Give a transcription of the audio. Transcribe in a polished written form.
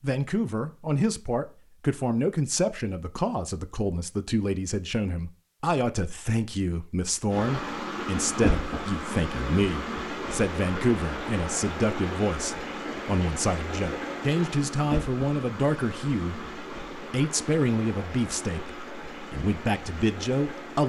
Vancouver, on his part, could form no conception of the cause of the coldness the two ladies had shown him. "I ought to thank you, Miss Thorne, instead of you thanking me," said Vancouver in a seductive voice. On one side of Joe, changed his tie for one of a darker hue, ate sparingly of a beefsteak, and went back to bid Joe a